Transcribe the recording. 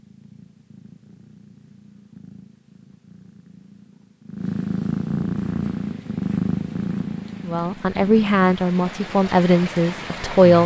Well, on every hand are multiform evidences of toil